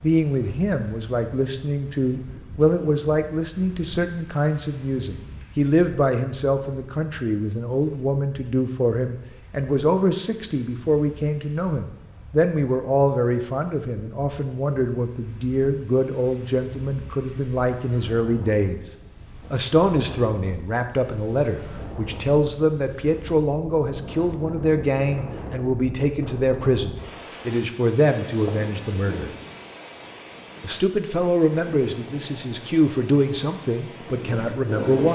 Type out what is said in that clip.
Being with him was like listening to, well, it was like listening to certain kinds of music. He lived by himself in the country with an old woman to do for him, and was over 60 before we came to know him. Then we were all very fond of him, and often wondered what the dear, good old gentleman could have been like in his early days. A stone is thrown in, wrapped up in a letter, which tells them that Pietro Longo has killed one of their gang and will be taken to their prison. It is for them to avenge the murder. The stupid fellow remembers that this is his cue for doing something, but cannot remember what.